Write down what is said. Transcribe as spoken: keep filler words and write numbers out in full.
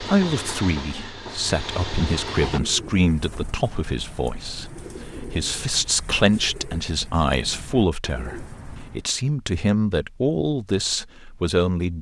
Isle of Three sat up in his crib and screamed at the top of his voice, his fists clenched and his eyes full of terror. It seemed to him that all this was only